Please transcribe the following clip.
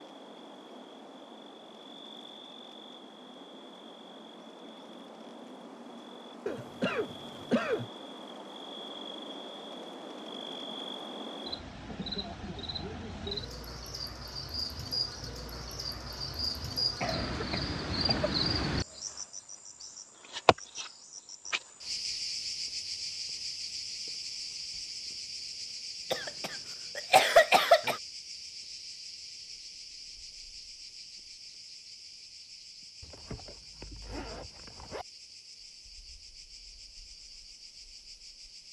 (no speech)